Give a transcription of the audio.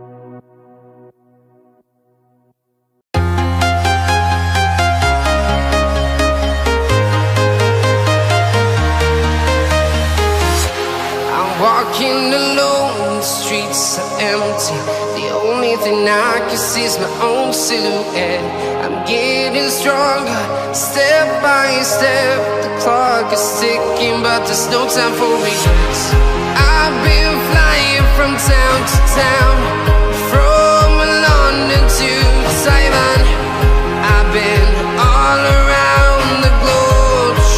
Walking alone, the streets are empty. The only thing I can see is my own silhouette. I'm getting stronger, step by step. The clock is ticking, but there's no time for regrets. I've been flying from town to town, from London to Taiwan. I've been all around the globe,